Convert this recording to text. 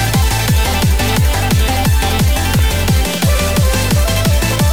(no speech)